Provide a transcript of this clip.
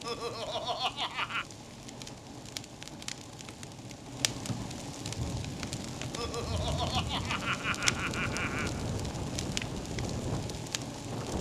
(no speech)